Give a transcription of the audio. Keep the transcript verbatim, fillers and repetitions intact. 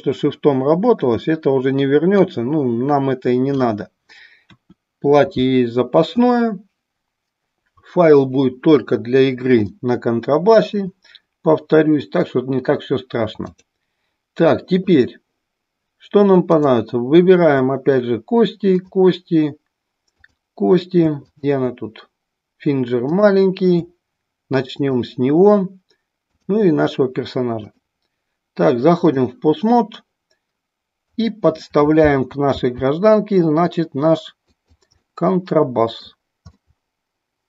что шрифтом работалось, это уже не вернется. Ну, нам это и не надо. Платье есть запасное. Файл будет только для игры на контрабасе. Повторюсь, так что не так все страшно. Так, теперь, что нам понадобится? Выбираем опять же кости, кости, кости. Где она тут? Финджер маленький. Начнем с него. Ну и нашего персонажа. Так, заходим в постмод. И подставляем к нашей гражданке, значит, наш контрабас.